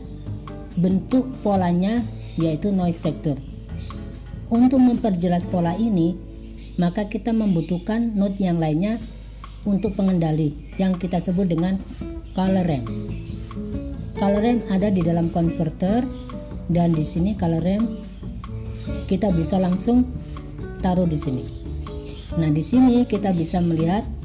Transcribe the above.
bentuk polanya yaitu noise texture. Untuk memperjelas pola ini, maka kita membutuhkan node yang lainnya untuk pengendali yang kita sebut dengan color ramp. Color ramp ada di dalam converter, dan di sini color ramp kita bisa langsung taruh di sini. Nah, di sini kita bisa melihat